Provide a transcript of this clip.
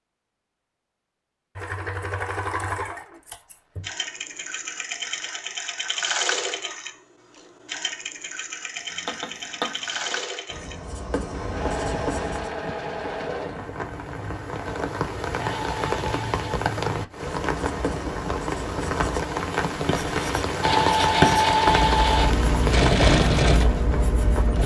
(no speech)